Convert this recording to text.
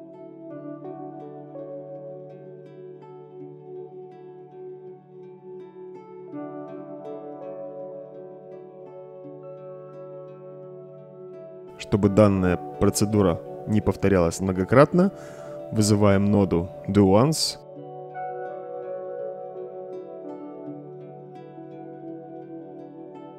Чтобы данная процедура не повторялась многократно, вызываем ноду DoOnce.